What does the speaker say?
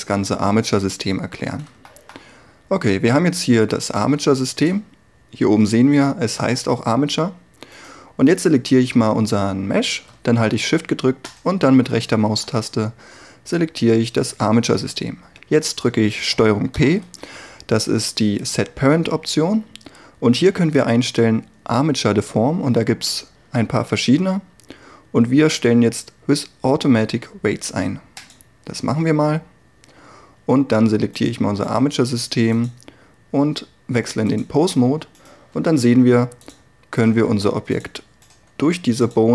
das ganze Armature-System erklären. Okay, wir haben jetzt hier das Armature-System. Hier oben sehen wir, es heißt auch Armature. Und jetzt selektiere ich mal unseren Mesh, dann halte ich Shift gedrückt und dann mit rechter Maustaste selektiere ich das Armature-System. Jetzt drücke ich STRG P, das ist die Set Parent Option. Und hier können wir einstellen Armature Deform und da gibt es ein paar verschiedene. Und wir stellen jetzt With Automatic Weights ein. Das machen wir mal. Und dann selektiere ich mal unser Armature-System und wechsle in den Pose-Mode. Und dann sehen wir, können wir unser Objekt durch diese Bone